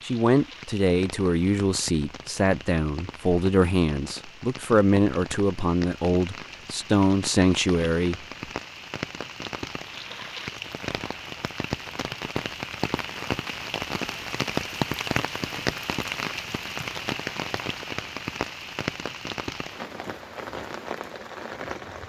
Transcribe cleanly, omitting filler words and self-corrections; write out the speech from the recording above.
She went today to her usual seat, sat down, folded her hands, looked for a minute or two upon the old stone sanctuary,